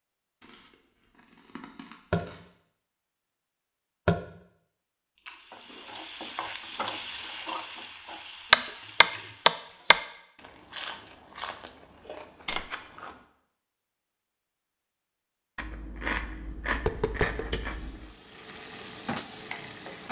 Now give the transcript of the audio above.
(no speech)